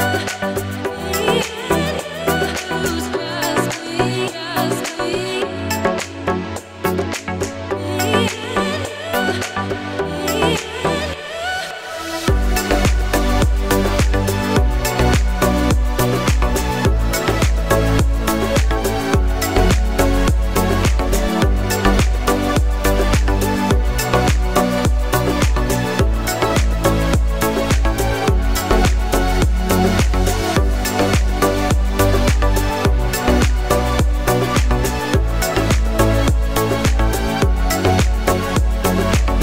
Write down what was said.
(no speech)